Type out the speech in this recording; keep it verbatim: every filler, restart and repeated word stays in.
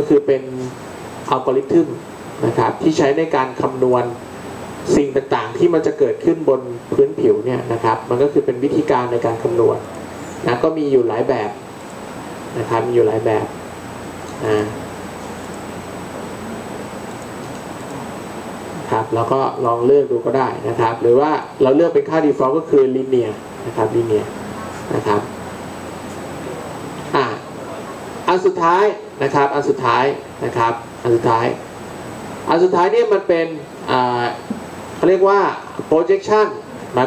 คือเป็นอัลกอริทึมนะครับที่ใช้ในการคำนวณสิ่งต่างๆที่มันจะเกิดขึ้นบนพื้นผิวเนี่ยนะครับมันก็คือเป็นวิธีการในการคำนวณนะก็มีอยู่หลายแบบนะครับมีอยู่หลายแบบนะครับแล้วก็ลองเลือกดูก็ได้นะครับหรือว่าเราเลือกเป็นค่า default ก็คือ linear นะครับ linear นะครับอ่ะอันสุดท้ายนะครับอันสุดท้ายนะครับอันสุดท้ายอันสุดท้ายเนี่ยมันเป็นอ่าเขาเรียกว่า projection